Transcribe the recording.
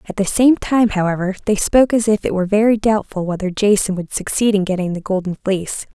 At the same time, however, they spoke as if it were very doubtful whether Jason would succeed in getting the Golden Fleece.